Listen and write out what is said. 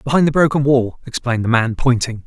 "Behind the broken wall," explained the man, pointing.